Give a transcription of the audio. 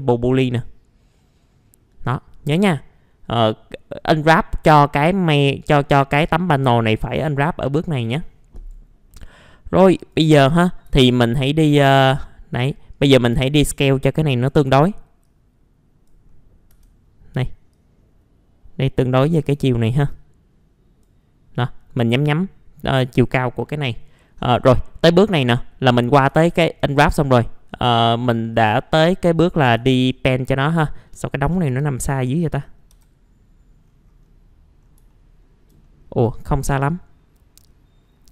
Bully nè. Đó, nhớ nha. Unwrap cho cái cho cái tấm panel này phải unwrap ở bước này nhé. Rồi bây giờ ha thì mình hãy đi đấy, bây giờ mình hãy đi scale cho cái này nó tương đối. Này. Đây tương đối với cái chiều này ha. Đó, mình nhắm chiều cao của cái này. Rồi, tới bước này nè là mình qua tới cái unwrap xong rồi. Mình đã tới cái bước là đi pen cho nó ha. Sao cái đống này nó nằm xa dưới vậy ta? Ủa, không xa lắm.